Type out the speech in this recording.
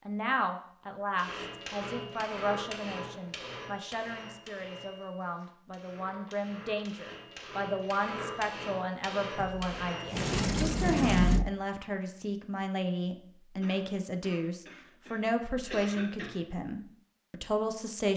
And now, at last, as if by the rush of an ocean, my shuddering spirit is overwhelmed by the one grim danger, by the one spectral and ever-prevalent idea. He kissed her hand and left her to seek my lady and make his adieus, for no persuasion could keep him. Total cessation